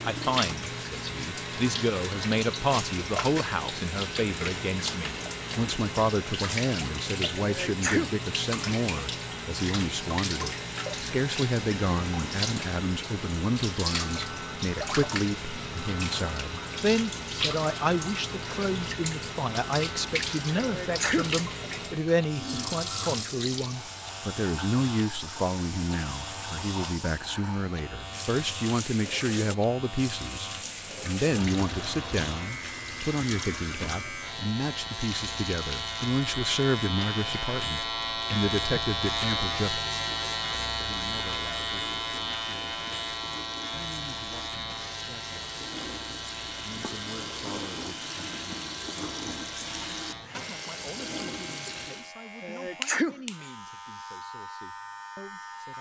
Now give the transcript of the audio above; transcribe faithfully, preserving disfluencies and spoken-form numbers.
"I find," says he, "this girl has made a party of the whole house in her favor against me." Once my father took a hand and said his wife shouldn't give Dick a cent more, as he only squandered it. Scarcely had they gone when Adam Adams opened one of the blinds, made a quick leap, and came inside. "Then," said I, "I wish the crows in the fire. I expected no effect from them, but if any, a quite contrary one." But there is no use of following him now, for he will be back sooner or later. First, you want to make sure you have all the pieces, and then you want to sit down, put on your thinking cap, and match the pieces together. And lunch was served in Margaret's apartment, and the detective did ample justice to it, for he never allowed Dickie to interfere with his acting. "My name is Watson, Jack Watson," he said, and then some words followed which Jack knew were not necessary. "Had not my honour been put in this case, I would not by any means have been so saucy." "Oh," said